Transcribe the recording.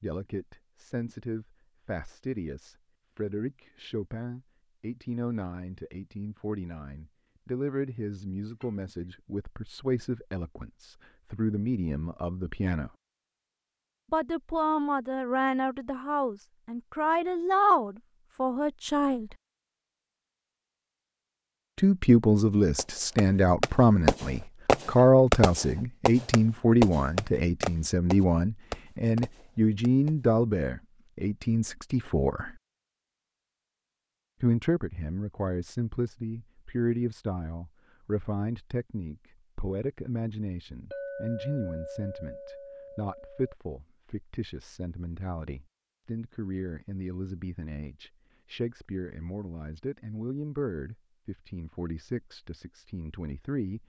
delicate, sensitive, fastidious. Frédéric Chopin, 1809 to 1849, delivered his musical message with persuasive eloquence through the medium of the piano. But the poor mother ran out of the house and cried aloud for her child. Two pupils of Liszt stand out prominently: Karl Tausig, 1841 to 1871, and Eugene d'Albert, 1864. To interpret him requires simplicity, purity of style, refined technique, poetic imagination, and genuine sentiment, not fitful, fictitious sentimentality. In career in the Elizabethan age, Shakespeare immortalized it, and William Byrd, 1546 to 1623,